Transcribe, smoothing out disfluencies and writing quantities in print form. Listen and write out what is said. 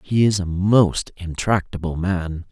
He is a most intractable man.